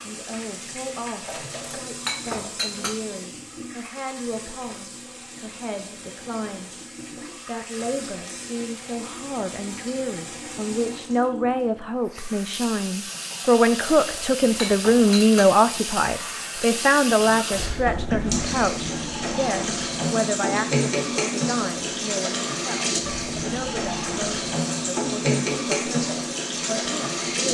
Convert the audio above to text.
And pull off, right bent and weary, her hand will pause, her head decline. That labor seems so hard and dreary, on which no ray of hope may shine. For when Cook took him to the room Nemo occupied, they found the latter stretched on his couch, dead, whether by accident or design, no one can tell. But over that